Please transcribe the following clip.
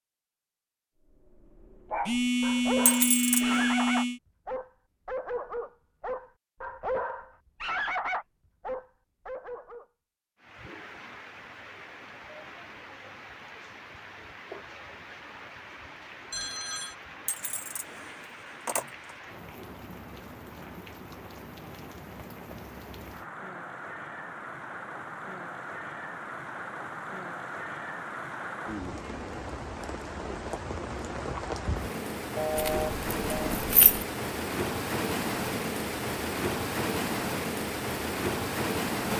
(no speech)